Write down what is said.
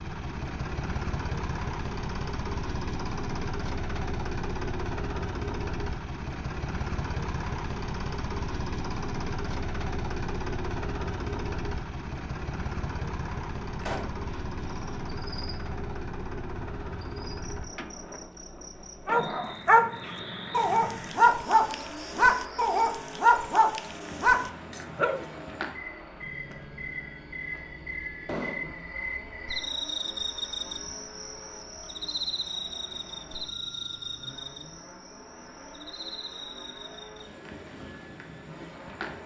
(no speech)